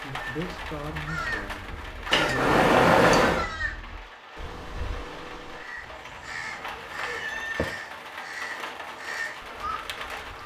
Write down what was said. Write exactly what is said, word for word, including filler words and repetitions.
This car